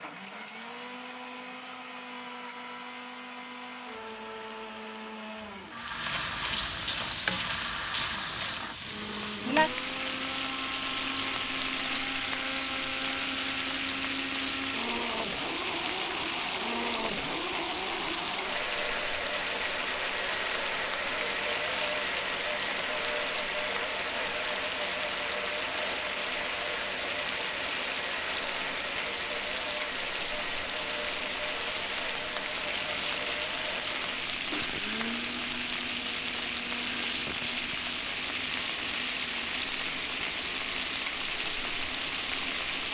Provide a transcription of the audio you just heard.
(no speech)